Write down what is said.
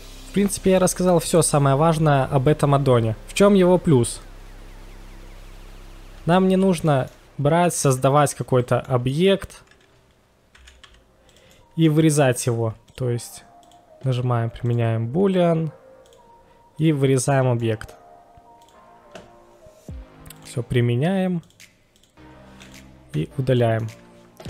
В принципе, я рассказал все самое важное об этом аддоне. В чем его плюс? Нам не нужно брать, создавать какой-то объект и вырезать его. То есть нажимаем, применяем boolean и вырезаем объект. Все, применяем и удаляем.